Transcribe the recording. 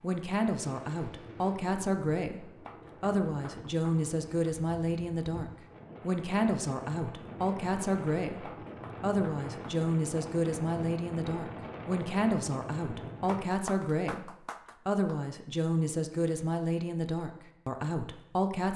When candles are out, all cats are grey. Otherwise, Joan is as good as my lady in the dark. When candles are out, all cats are grey. Otherwise, Joan is as good as my lady in the dark. When candles are out, all cats are grey. Otherwise, Joan is as good as my lady in the dark. Are out, all cats